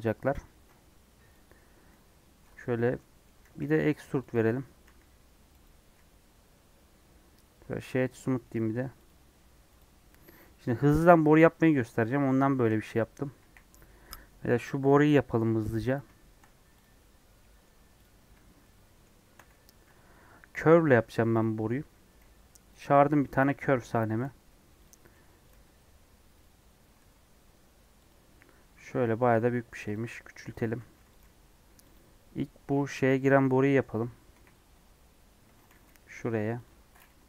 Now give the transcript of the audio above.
olacaklar. Şöyle bir de extrude verelim. Shade smooth diyeyim bir de. Şimdi hızlıdan boru yapmayı göstereceğim. Ondan böyle bir şey yaptım. Veya şu boruyu yapalım hızlıca. Curve ile yapacağım ben boruyu. Çağırdım bir tane curve sahneme. Şöyle bayağı da büyük bir şeymiş. Küçültelim. İlk bu şeye giren boruyu yapalım. Şuraya.